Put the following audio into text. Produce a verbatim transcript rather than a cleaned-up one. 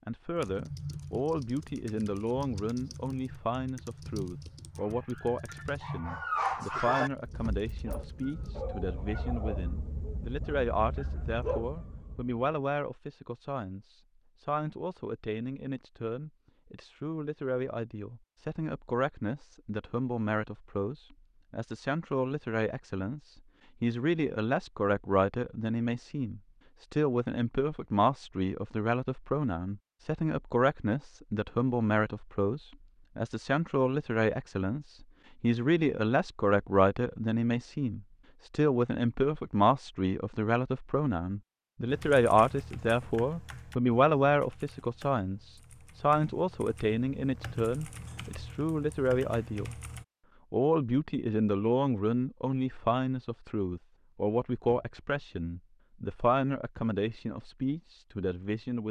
And further, all beauty is in the long run only fineness of truth, or what we call expression, the finer accommodation of speech to that vision within. The literary artist, therefore, will be well aware of physical science, science also attaining in its turn its true literary ideal, setting up correctness, that humble merit of prose, as the central literary excellence. He is really a less correct writer than he may seem, still with an imperfect mastery of the relative pronoun, setting up correctness, that humble merit of prose, as the central literary excellence. He is really a less correct writer than he may seem, still with an imperfect mastery of the relative pronoun. The literary artist, therefore, will be well aware of physical science, science also attaining in its turn its true literary ideal. All beauty is in the long run only fineness of truth, or what we call expression, the finer accommodation of speech to that vision with